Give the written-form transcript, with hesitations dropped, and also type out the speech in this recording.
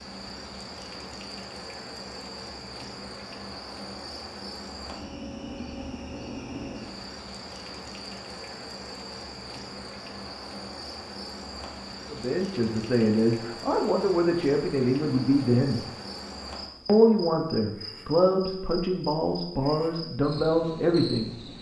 There's just the saying is, I wonder where the champion in England would be then. All you want there. Clubs, punching balls, bars, dumbbells, everything.